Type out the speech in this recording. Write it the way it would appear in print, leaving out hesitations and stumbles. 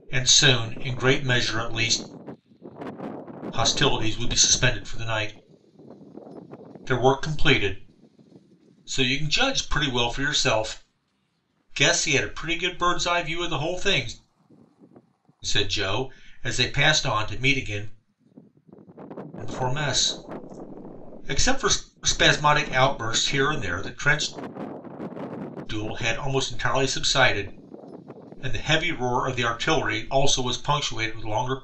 and soon, in great measure at least, hostilities would be suspended for the night. Their work completed, so you can judge pretty well for yourself. Guess he had a pretty good bird's eye view of the whole thing," said Joe, as they passed on to meet again before mess. Except for spasmodic outbursts here and there, the trench duel had almost entirely subsided, and the heavy roar of the artillery also was punctuated with longer